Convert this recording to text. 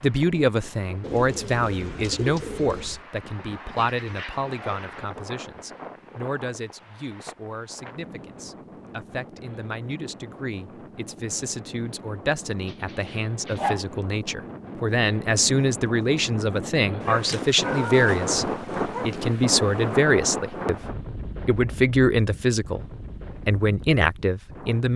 The beauty of a thing, or its value, is no force that can be plotted in a polygon of compositions, nor does its use or significance affect in the minutest degree its vicissitudes or destiny at the hands of physical nature. For then, as soon as the relations of a thing are sufficiently various, it can be sorted variously. It would figure in the physical, and when inactive, in the